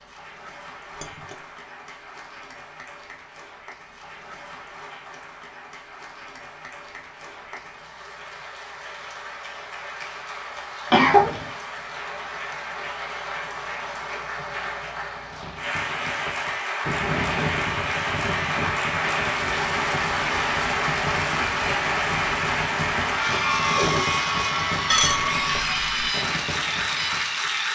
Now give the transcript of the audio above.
(no speech)